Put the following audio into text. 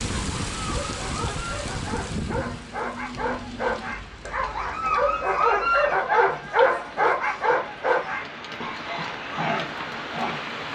(no speech)